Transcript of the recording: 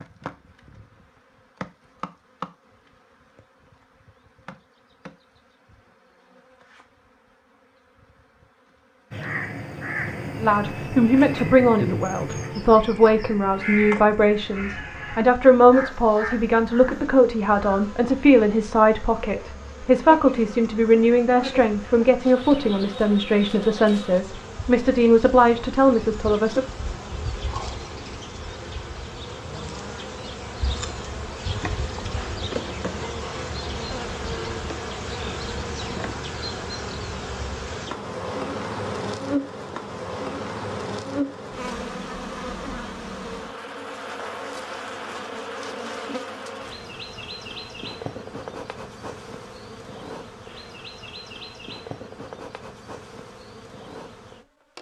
Lad, whom he meant to bring on in the world. The thought of Wakem roused new vibrations, and after a moment's pause he began to look at the coat he had on and to feel in his side pocket. His faculties seemed to be renewing their strength from getting a footing on this demonstration of the senses. Mr. Dean was obliged to tell Mrs. Tulliver